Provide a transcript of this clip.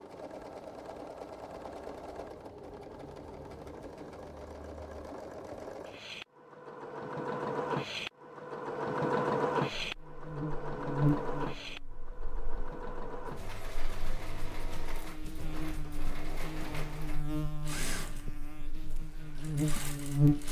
(no speech)